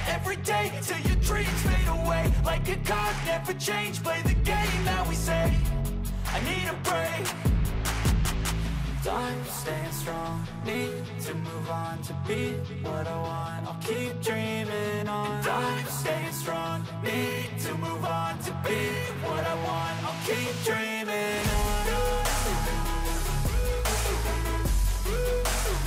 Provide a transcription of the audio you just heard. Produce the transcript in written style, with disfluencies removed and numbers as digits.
every day till your dreams fade away. Like a card, never change, play the game that we say. I need a break. I'm staying strong, need to move on to be what I want. I'll keep dreaming on. I'm staying strong, need to move on to be what I want. I'll keep dreaming on.